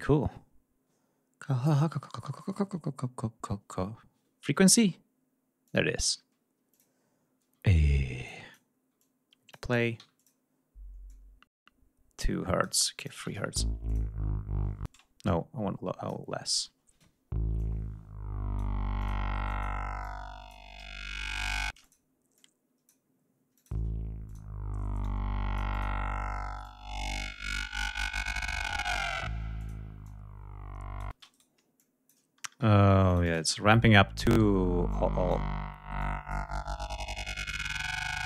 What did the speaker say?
Cool. Frequency? There it is. Play. 2 hertz. Okay, 3 hertz. No, I want less. Oh yeah, it's ramping up to